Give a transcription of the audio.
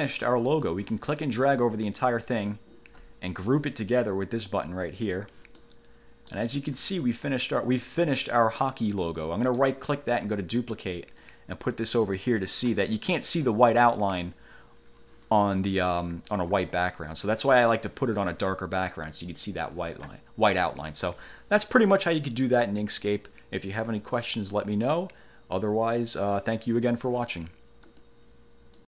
finished our logo. We can click and drag over the entire thing and group it together with this button right here. And as you can see, we finished our hockey logo. I'm going to right click that and go to duplicate and put this over here to see that you can't see the white outline on the on a white background. So that's why I like to put it on a darker background so you can see that white outline. So that's pretty much how you could do that in Inkscape. If you have any questions, let me know. Otherwise, thank you again for watching.